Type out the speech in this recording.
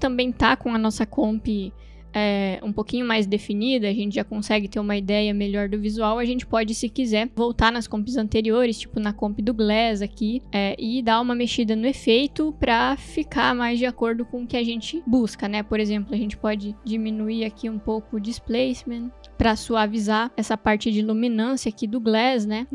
também tá com a nossa comp um pouquinho mais definida, a gente já consegue ter uma ideia melhor do visual, a gente pode, se quiser, voltar nas comps anteriores, tipo na comp do Glass aqui, e dar uma mexida no efeito para ficar mais de acordo com o que a gente busca, né? Por exemplo, a gente pode diminuir aqui um pouco o displacement para suavizar essa parte de luminância aqui do Glass, né?